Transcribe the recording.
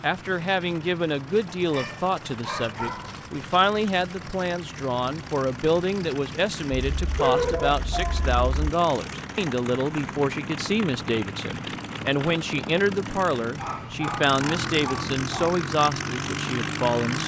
After having given a good deal of thought to the subject, we finally had the plans drawn for a building that was estimated to cost about $6,000. It rained a little before she could see Miss Davidson, and when she entered the parlor, she found Miss Davidson so exhausted that she had fallen asleep.